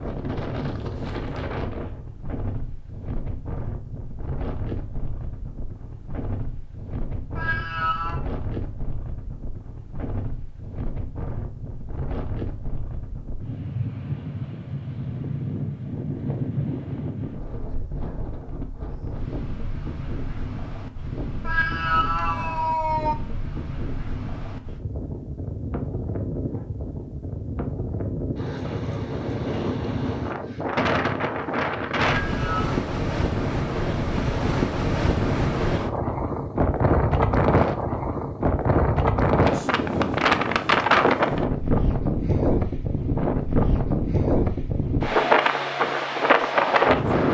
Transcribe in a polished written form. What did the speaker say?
(no speech)